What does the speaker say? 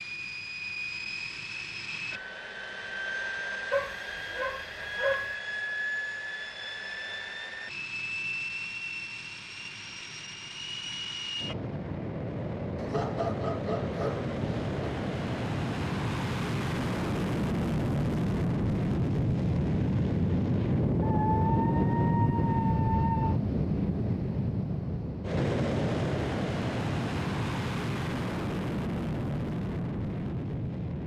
(no speech)